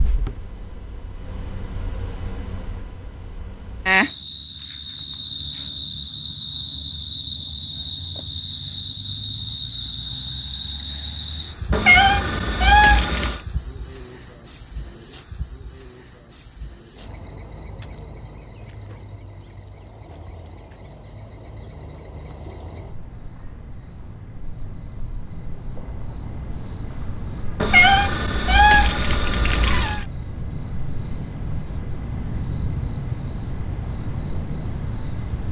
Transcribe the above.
(no speech)